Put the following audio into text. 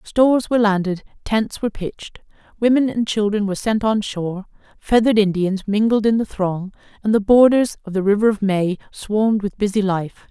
Stores were landed, tents were pitched, women and children were sent on shore, feathered Indians mingled in the throng, and the borders of the River of May swarmed with busy life.